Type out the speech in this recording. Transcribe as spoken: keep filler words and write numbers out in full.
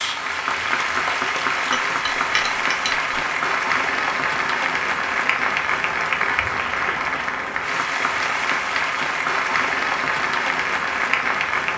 (no speech)